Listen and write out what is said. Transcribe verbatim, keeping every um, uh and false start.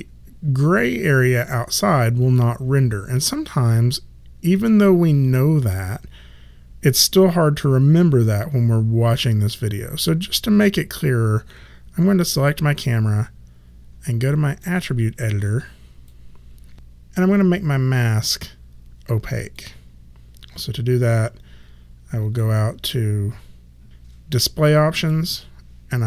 gray area outside will not render. And sometimes, even though we know that, it's still hard to remember that when we're watching this video. So just to make it clearer, I'm going to select my camera and go to my attribute editor, and I'm going to make my mask opaque. So to do that, I will go out to display options,